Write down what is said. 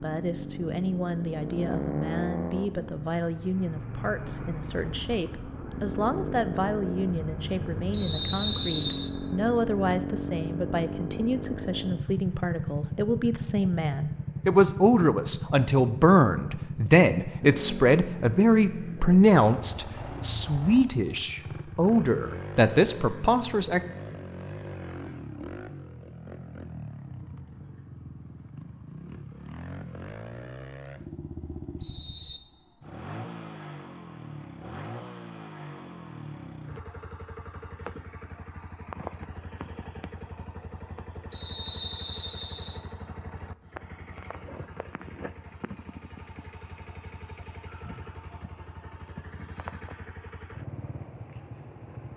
But if to anyone the idea of a man be but the vital union of parts in a certain shape, as long as that vital union and shape remain in the concrete, no otherwise the same but by a continued succession of fleeting particles, it will be the same man. It was odorless until burned. Then it spread a very pronounced, sweetish odor that this preposterous